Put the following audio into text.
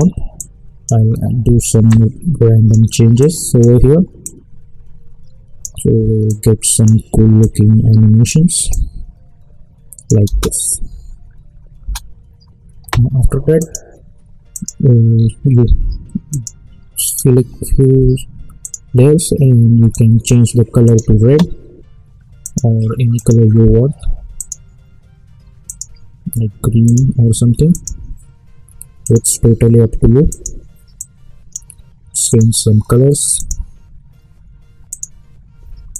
I'll do some random changes over here, so we'll get some cool looking animations like this. After that, you select few layers and you can change the color to red or any color you want, like green or something. It's totally up to you. Change some colors.